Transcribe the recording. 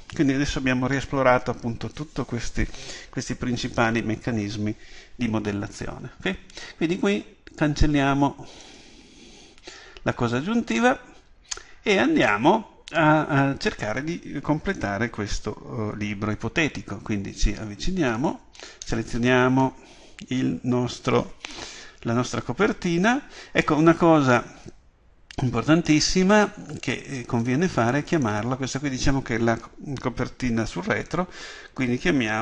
Quindi adesso abbiamo riesplorato appunto tutti questi principali meccanismi di modellazione. Okay? Quindi qui cancelliamo la cosa aggiuntiva e andiamo a cercare di completare questo libro ipotetico. Quindi ci avviciniamo, selezioniamo la nostra copertina. Ecco, una cosa importantissima che conviene fare è chiamarla, questa qui diciamo che è la copertina sul retro, quindi chiamiamo